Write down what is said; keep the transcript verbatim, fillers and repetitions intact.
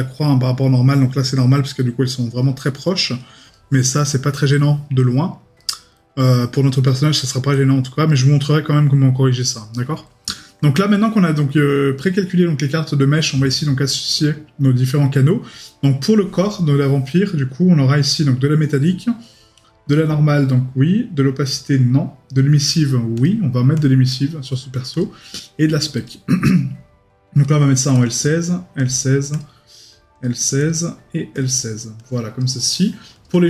croix hein, par rapport au normal, donc là c'est normal parce que du coup elles sont vraiment très proches, mais ça c'est pas très gênant de loin. Euh, pour notre personnage ça sera pas gênant en tout cas, mais je vous montrerai quand même comment corriger ça, d'accord? Donc là maintenant qu'on a donc euh, précalculé donc les cartes de mèche, on va ici donc associer nos différents canaux. Donc pour le corps de la vampire, du coup on aura ici donc de la métallique, de la normale, donc oui, de l'opacité, non, de l'émissive, oui, on va mettre de l'émissive sur ce perso, et de la spec. Donc là on va mettre ça en L seize, L seize, L seize et L seize, voilà, comme ceci. Pour les